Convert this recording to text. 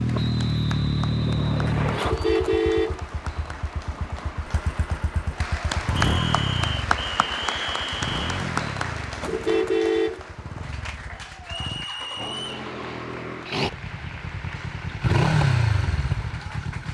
(no speech)